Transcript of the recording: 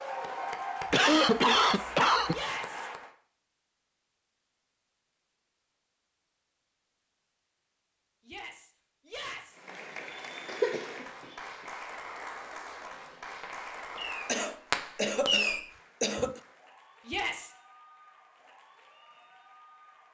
Yes! Yes! Yes! Yes! Yes!